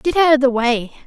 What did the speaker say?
Get out of the way.